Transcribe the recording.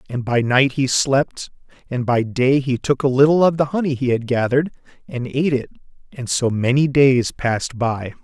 And by night he slept, and by day he took a little of the honey he had gathered, and ate it. And so many days passed by.